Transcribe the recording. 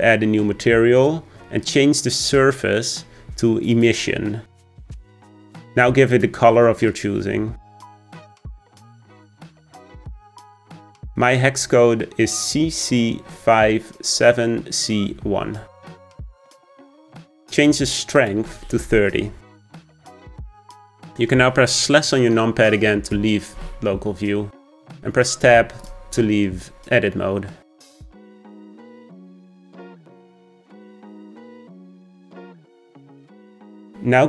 add a new material and change the surface to emission. Now give it the color of your choosing. My hex code is CC57C1. Change the strength to 30. You can now press / on your numpad again to leave local view, and press tab to leave edit mode. Now